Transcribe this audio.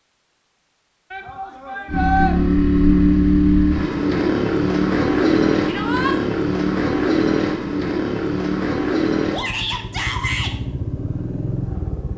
What are you doing?